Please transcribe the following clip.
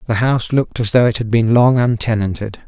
The house looked as though it had been long untenanted.